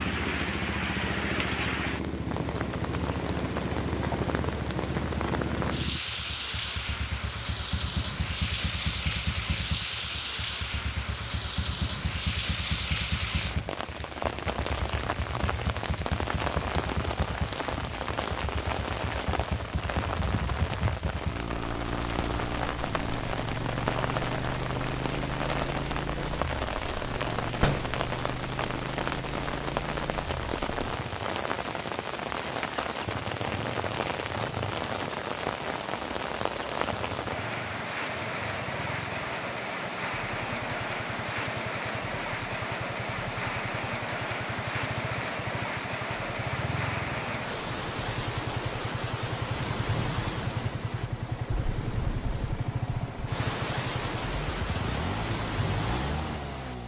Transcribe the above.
(no speech)